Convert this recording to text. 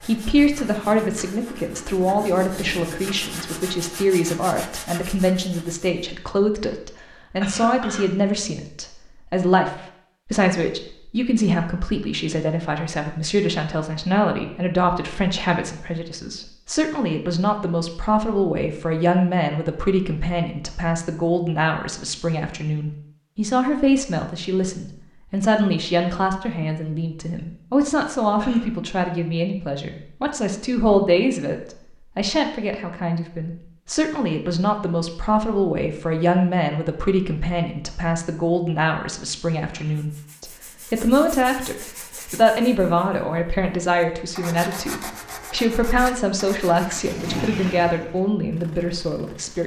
He peers to the heart of its significance through all the artificial accretions with which his theories of art and the conventions of the stage had clothed it, and saw it as he had never seen it, as life. Besides which, you can see how completely she's identified herself with Monsieur de Chantelle's nationality and adopted French habits and prejudices. Certainly it was not the most profitable way for a young man with a pretty companion to pass the golden hours of a spring afternoon. He saw her face melt as she listened, and suddenly she unclasped her hands and leaned to him. "Oh, it's not so often that people try to give me any pleasure, much less 2 whole days of it. I shan't forget how kind you've been." Certainly it was not the most profitable way for a young man with a pretty companion to pass the golden hours of a spring afternoon. Yet the moment after, without any bravado or apparent desire to assume an attitude, she would propound some social axiom which could have been gathered only in the bitter soil of experience.